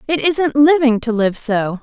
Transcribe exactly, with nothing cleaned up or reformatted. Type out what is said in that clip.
It isn't living to live so.